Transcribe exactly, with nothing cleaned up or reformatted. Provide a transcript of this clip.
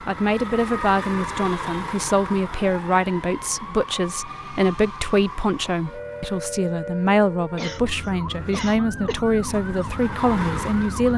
I'd made a bit of a bargain with Jonathan, who sold me a pair of riding boots, butchers, and a big tweed poncho. The stealer, the mail robber, the bushranger, whose name is notorious over the three colonies and New Zealand.